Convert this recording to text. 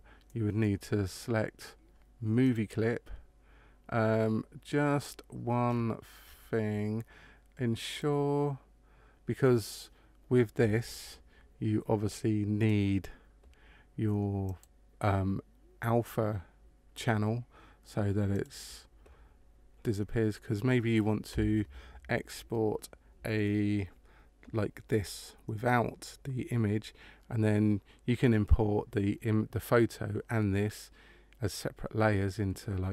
you would need to select movie clip. Just one thing, ensure, because with this you obviously need your alpha channel so that it disappears, because maybe you want to export a like this without the image, and then you can import the photo and this as separate layers into like